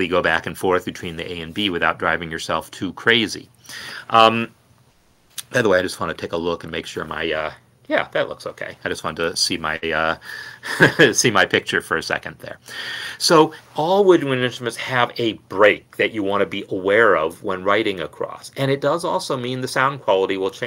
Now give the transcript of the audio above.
go back and forth between the A and B without driving yourself too crazy. By the way, I just want to take a look and make sure my yeah, that looks okay. I just wanted to see my see my picture for a second there. So all woodwind instruments have a break that you want to be aware of when writing across, and it does also mean the sound quality will change.